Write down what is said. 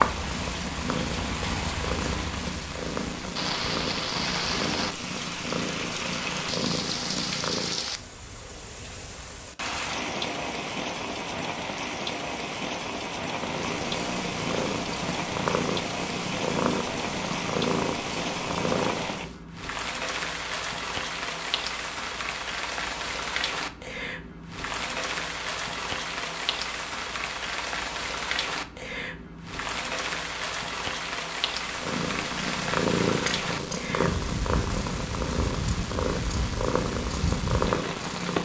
(no speech)